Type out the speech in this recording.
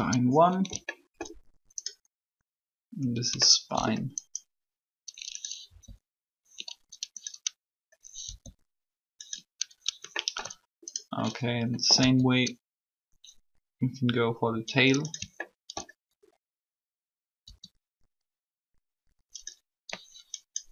spine 1, and this is spine. Okay, in the same way we can go for the tail.